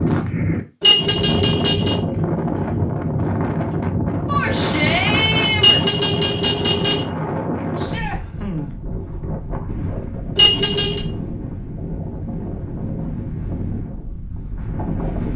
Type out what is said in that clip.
For shame! Shit!